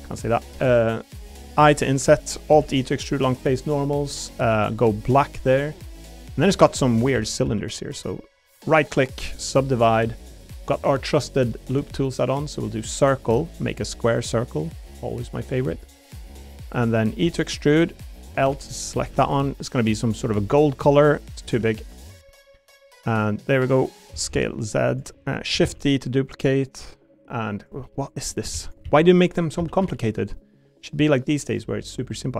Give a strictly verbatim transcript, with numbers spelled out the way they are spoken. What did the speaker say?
Can't say that. Uh, I to inset, Alt E to extrude along face normals, uh, go black there. And then it's got some weird cylinders here. So right click, subdivide. Got our trusted loop tool set on. So we'll do circle, make a square circle. Always my favorite. And then E to extrude, L to select that one. It's going to be some sort of a gold color. It's too big. And there we go. Scale Z, uh, Shift D to duplicate. And what is this? Why do you make them so complicated? Should be like these days where it's super simple.